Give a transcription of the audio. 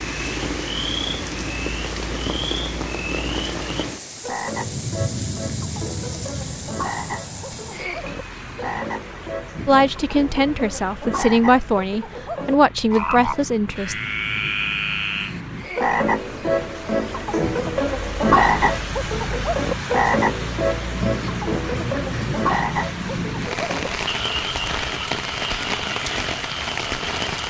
Obliged to content herself with sitting by Thorny and watching with breathless interest.